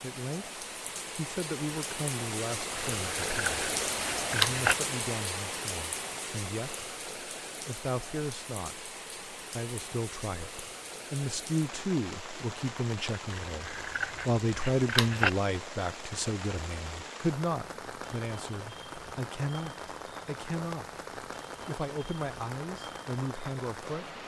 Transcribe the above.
At length, he said that we were come to the last point of the path, and he must set me down once more. And yet, if thou fearest not, I will still try it. And the stew, too, will keep them in check a little, while they try to bring the life back to so good a man. Could not, but answered, I cannot. If I open my eyes, or move hand or foot,